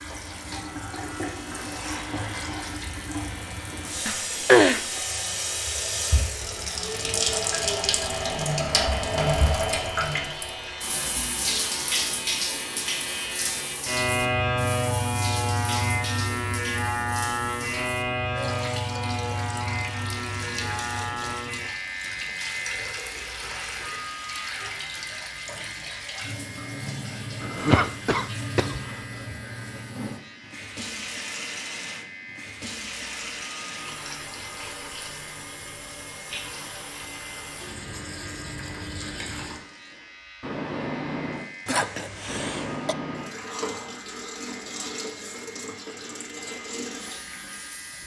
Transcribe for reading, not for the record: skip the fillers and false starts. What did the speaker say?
(no speech)